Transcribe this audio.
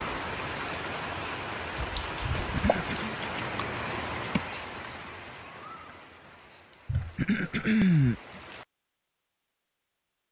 (no speech)